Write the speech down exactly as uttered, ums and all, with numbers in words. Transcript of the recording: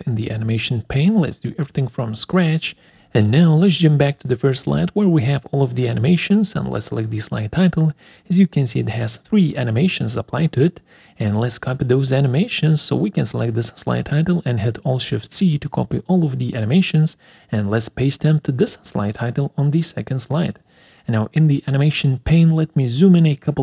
in the animation pane. Let's do everything from scratch. And now let's jump back to the first slide where we have all of the animations, and let's select the slide title. As you can see, it has three animations applied to it, and let's copy those animations. So we can select this slide title and hit Alt Shift C to copy all of the animations, and let's paste them to this slide title on the second slide. And now in the animation pane, let me zoom in a couple